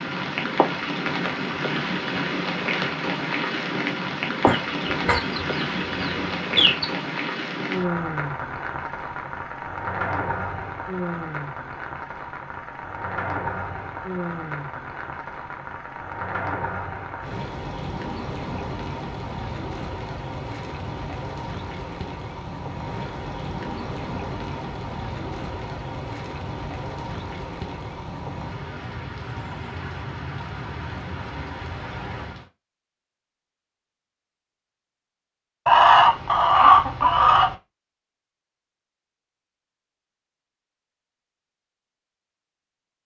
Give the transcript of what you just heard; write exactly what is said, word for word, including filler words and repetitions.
(no speech)